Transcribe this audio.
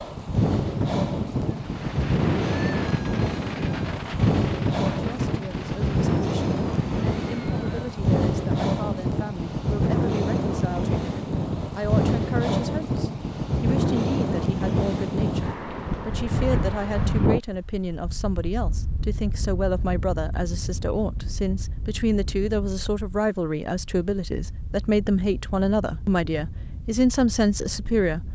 Yes, Dia, this early disposition and improbability there is that my father and family will ever be reconciled together. I ought to encourage his hopes. He wished indeed that he had more good nature; but she feared that I had too great an opinion of somebody else, to think so well of my brother as a sister ought; since, between the two there was a sort of rivalry as to abilities, that made them hate one another, who, my dear, is in some sense superior.